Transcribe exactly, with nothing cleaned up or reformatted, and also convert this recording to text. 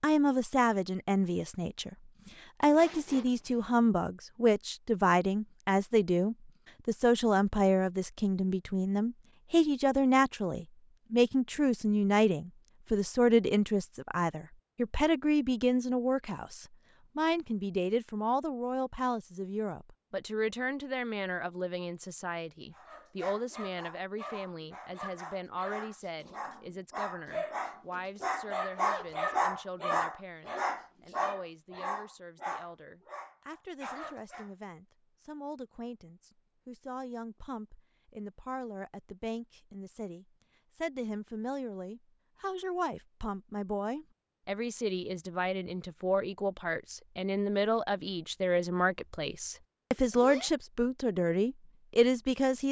I am of a savage and envious nature. I like to see these two humbugs, which, dividing, as they do, the social empire of this kingdom between them, hate each other naturally, making truce and uniting for the sordid interests of either. Your pedigree begins in a workhouse. Mine can be dated from all the royal palaces of Europe. But to return to their manner of living in society, the oldest man of every family, as has been already said, is its governor. Wives serve their husbands, and children their parents, and always the younger serves the elder. After this interesting event, some old acquaintance, who saw young Pump in the parlor at the bank in the city, said to him familiarly, "How's your wife, Pump, my boy?" Every city is divided into four equal parts, and in the middle of each there is a marketplace. If his lordship's boots are dirty, it is because he